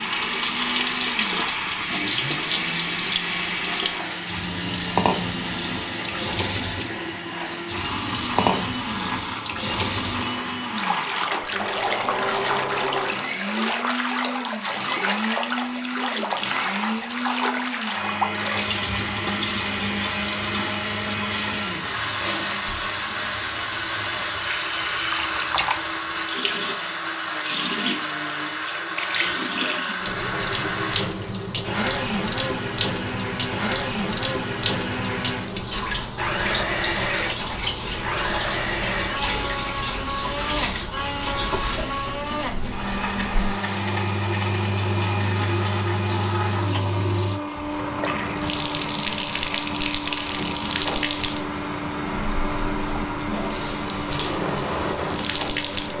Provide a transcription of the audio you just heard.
(no speech)